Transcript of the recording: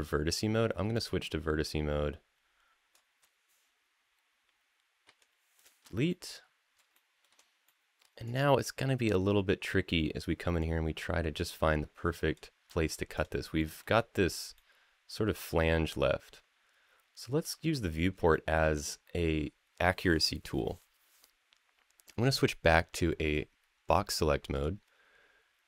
vertice mode. I'm going to switch to vertice mode. Delete. And now it's going to be a little bit tricky as we come in here and we try to just find the perfect place to cut this. We've got this sort of flange left. So let's use the viewport as a accuracy tool. I'm going to switch back to a box select mode.